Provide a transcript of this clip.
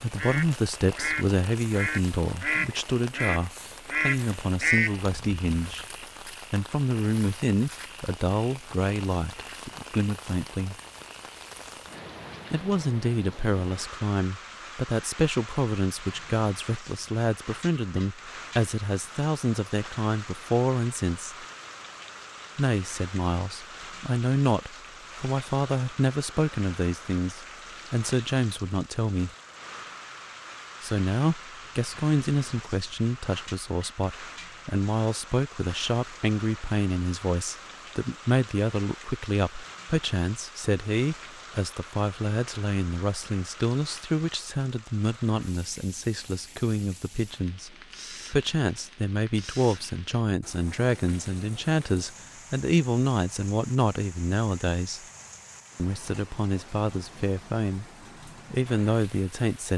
At the bottom of the steps was a heavy oaken door, which stood ajar, hanging upon a single rusty hinge, and from the room within a dull grey light glimmered faintly. It was indeed a perilous climb, but that special providence which guards reckless lads befriended them, as it has thousands of their kind before and since. "Nay," said Miles, "I know not, for my father hath never spoken of these things, and Sir James would not tell me." So now Gascoigne's innocent question touched a sore spot, and Miles spoke with a sharp, angry pain in his voice that made the other look quickly up. "Perchance," said he, as the 5 lads lay in the rustling stillness through which sounded the monotonous and ceaseless cooing of the pigeons, "perchance there may be dwarfs and giants and dragons and enchanters and evil knights and what not even nowadays," and rested upon his father's fair fame, even though the attaint said